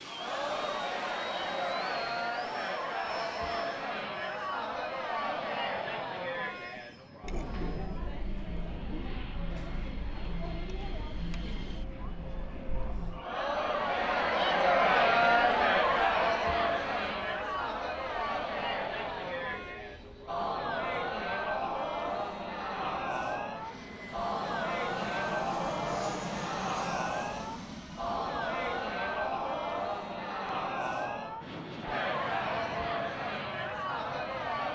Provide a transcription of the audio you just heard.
(no speech)